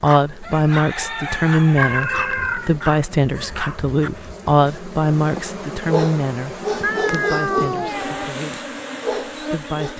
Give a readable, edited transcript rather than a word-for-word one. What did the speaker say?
Awed by Mark's determined manner, the bystanders kept aloof. Awed by Mark's determined manner, the bystanders kept aloof.